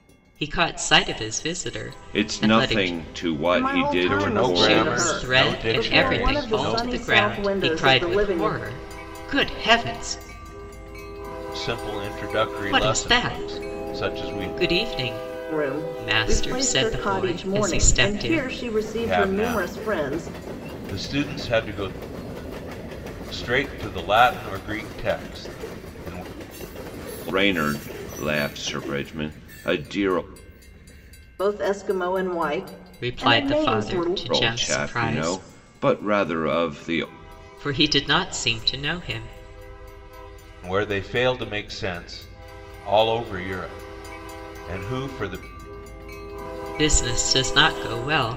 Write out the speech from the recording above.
He caught sight of his visitor. It's nothing to what he did before. Shoes, thread, and everything fall to the ground. He cried with horror. Good heavens! Simple introductory lessons. What is that? Such as we... Good evening, Master, said the boy as he stepped in. Here she received her numerous friends. The students had to go straight to the Latin or Greek text. Reynard, laughed Sir Bridgman. A dear... Both Eskimo and white, replied the father to Jem's surprise, you know, but rather of the... For he did not seem to know him. Where they failed to make sense, all over Europe, and who for the... Business does not go well